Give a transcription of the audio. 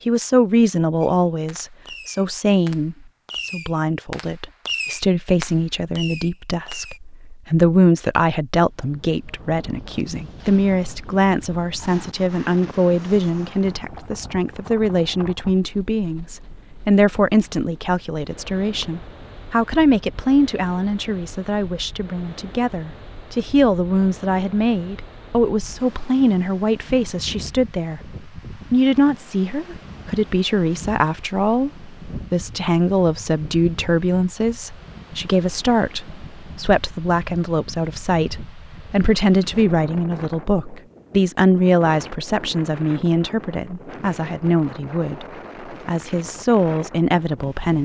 He was so reasonable always, so sane, so blindfolded. We stood facing each other in the deep dusk, and the wounds that I had dealt them gaped red and accusing. The merest glance of our sensitive and uncloyed vision can detect the strength of the relation between two beings, and therefore instantly calculate its duration. How could I make it plain to Alan and Teresa that I wished to bring them together, to heal the wounds that I had made? Oh, it was so plain in her white face as she stood there. And you did not see her? Could it be Teresa, after all? This tangle of subdued turbulences? She gave a start, swept the black envelopes out of sight, and pretended to be writing in a little book. These unrealized perceptions of me he interpreted, as I had known that he would, as his soul's inevitable penance.